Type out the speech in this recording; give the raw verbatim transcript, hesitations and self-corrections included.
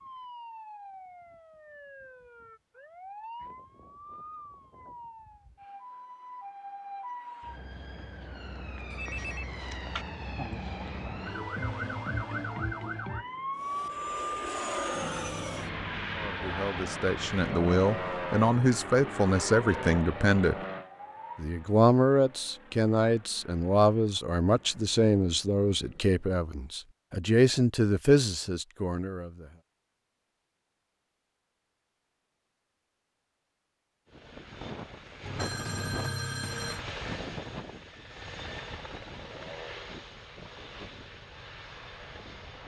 His station at the wheel, and on whose faithfulness everything depended. The agglomerates, kenytes, and lavas are much the same as those at Cape Evans, adjacent to the physicist corner of the